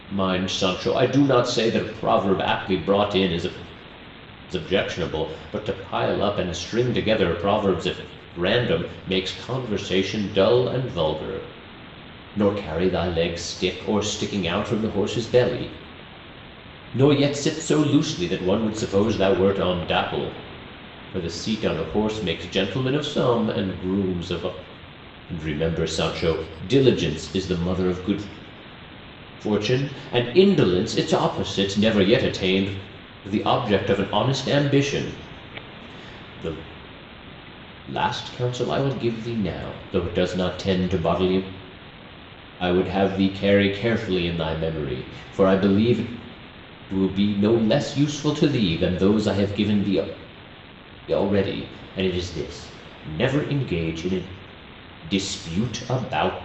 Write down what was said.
mind, Sancho. I do not say that a proverb aptly brought in is objectionable, but to pile up and string together proverbs at random makes conversation dull and vulgar. Nor carry thy legs stiff or sticking out from the horse's belly, nor yet sit so loosely that one would suppose thou wert on dapple, for the seat on a horse makes gentlemen of some and grooms of others. And remember, Sancho, diligence is the mother of good fortune, and indolence its opposite, never yet attained the object of an honest ambition. The last counsel I will give thee now, though it does not tend to bodily, I would have thee carry carefully in thy memory, for I believe it will be no less useful to thee than those I have given thee already, and it is this: never engage in a dispute about